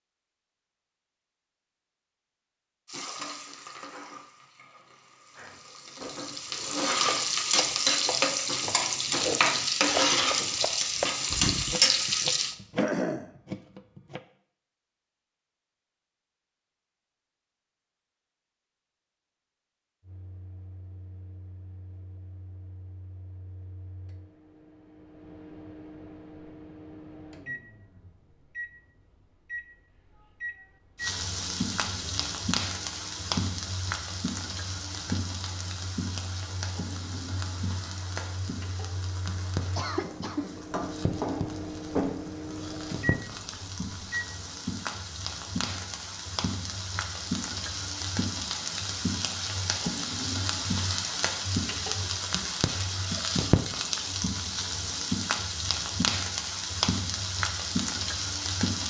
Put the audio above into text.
(no speech)